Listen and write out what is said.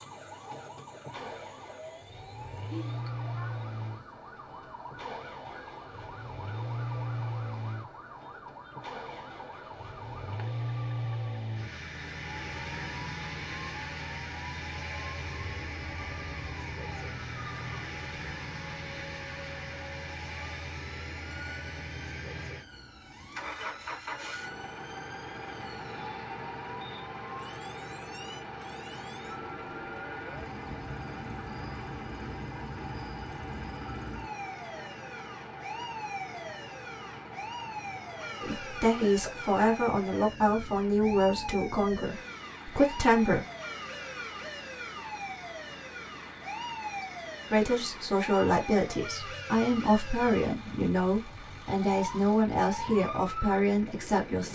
That he's forever on the lookout for new worlds to conquer. Quick temper. Greatest social liabilities. I am of Parian, you know, and there is no one else here of Parian except yourself.